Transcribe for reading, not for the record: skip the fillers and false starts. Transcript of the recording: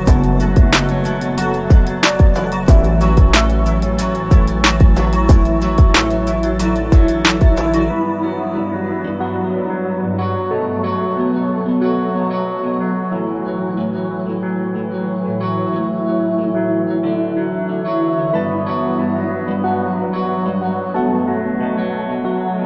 (no speech)